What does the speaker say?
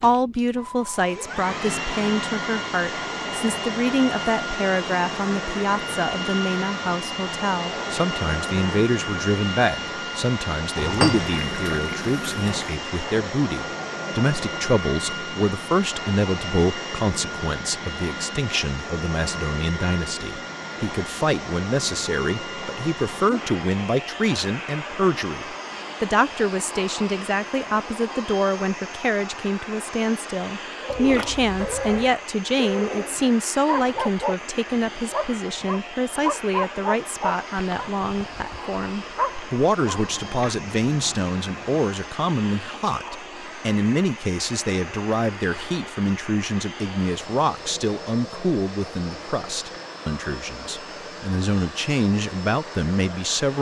All beautiful sights brought this pang to her heart since the reading of that paragraph on the piazza of the Mena House Hotel. Sometimes the invaders were driven back. Sometimes they eluded the Imperial troops and escaped with their booty. Domestic troubles were the first inevitable consequence of the extinction of the Macedonian dynasty. He could fight when necessary, but he preferred to win by treason and perjury. The doctor was stationed exactly opposite the door when her carriage came to a standstill. Mere chance, and yet to Jane it seemed so like him to have taken up his position precisely at the right spot on that long platform. The waters which deposit vein stones and ores are commonly hot, and in many cases they have derived their heat from intrusions of igneous rock still uncooled within the crust. Intrusions, and the zone of change about them may be several